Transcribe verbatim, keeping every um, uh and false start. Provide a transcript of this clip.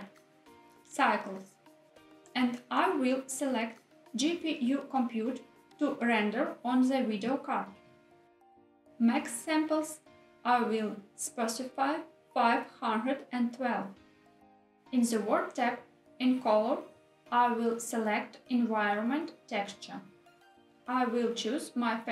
cycles. And I will select G P U compute to render on the video card. Max samples I will specify five hundred twelve. In the Word tab, in color, I will select Environment Texture. I will choose my